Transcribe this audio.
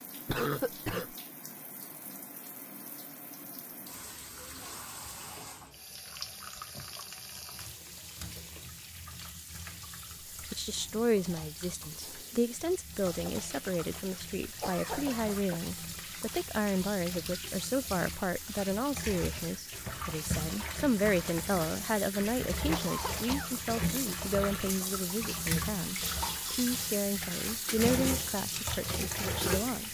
Which destroys my existence. The extensive building is separated from the street by a pretty high railing, the thick iron bars of which are so far apart that in all seriousness, it is said, some very thin fellow had of a night occasionally squeezed himself free to go and pay his little visit in the town. 2 staring fellows, denoting the class of persons to which he belonged.